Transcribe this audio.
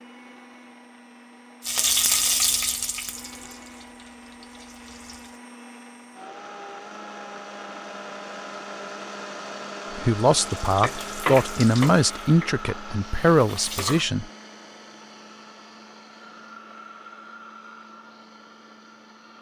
who lost the path, got in a most intricate and perilous position.